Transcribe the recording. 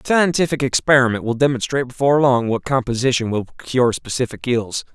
Scientific experiment will demonstrate before long what composition will cure specific ills.